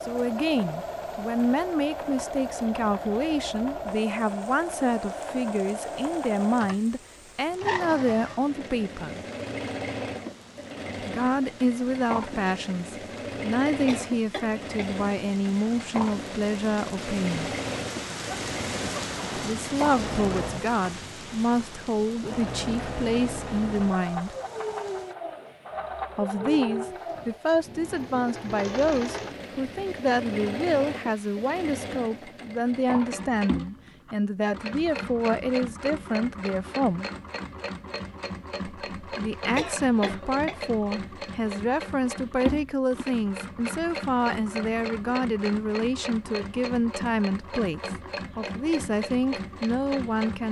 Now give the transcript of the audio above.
So again, when men make mistakes in calculation, they have one set of figures in their mind and another on the paper. God is without passions, neither is he affected by any emotion of pleasure or pain. This love towards God must hold the chief place in the mind. Of these, the first is advanced by those who think that the will has a wider scope than the understanding, and that therefore it is different therefrom. The axiom of Part 4 has reference to particular things insofar as they are regarded in relation to a given time and place. Of this, I think, no one can